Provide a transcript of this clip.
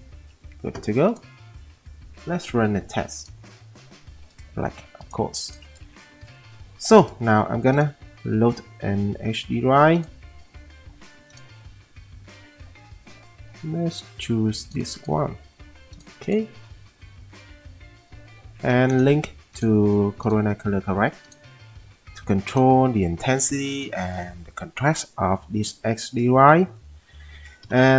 Good to go. Let's run a test. Like, of course. So now I'm gonna load an HDRI. Let's choose this one. Okay. And link to Corona Color Correct to control the intensity and the contrast of this HDRI. And